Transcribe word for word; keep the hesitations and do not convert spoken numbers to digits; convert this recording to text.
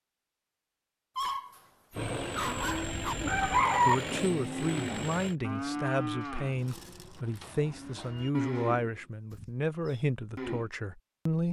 There were two or three blinding stabs of pain, but he faced this unusual Irishman with never a hint of the torture. Suddenly,